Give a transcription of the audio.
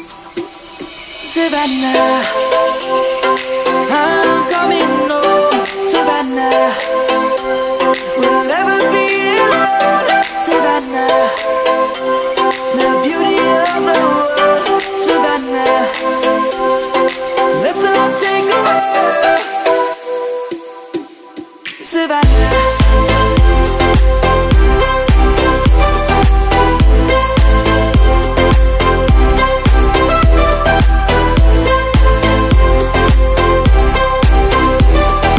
Savannah, I'm coming home. Savannah, we'll never be alone. Savannah, the beauty of the world. Savannah, let's all take a walk. Savannah.